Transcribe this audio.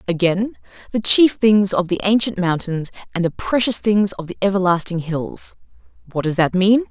Again, the chief things of the ancient mountains and the precious things of the everlasting hills. What does that mean?